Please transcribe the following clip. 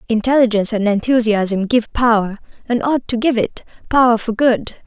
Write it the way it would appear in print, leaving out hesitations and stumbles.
Intelligence and enthusiasm give power, and ought to give it power for good.